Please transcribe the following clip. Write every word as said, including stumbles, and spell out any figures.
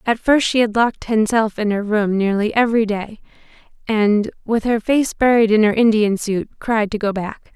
At first she had locked herself in her room nearly every day, and, with her face buried in her Indian suit, cried to go back.